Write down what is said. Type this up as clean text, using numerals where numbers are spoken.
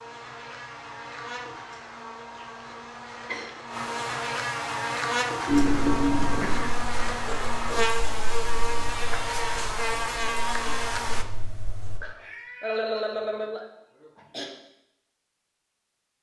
(no speech)